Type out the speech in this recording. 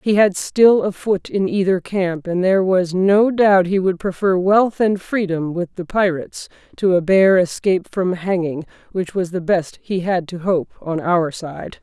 He had still a foot in either camp, and there was no doubt he would prefer wealth and freedom with the pirates to a bare escape from hanging, which was the best he had to hope on our side.